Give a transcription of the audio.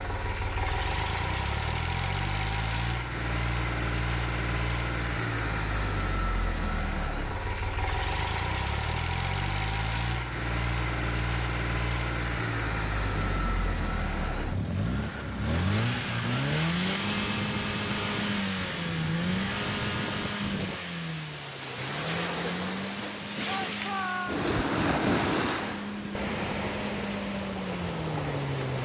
(no speech)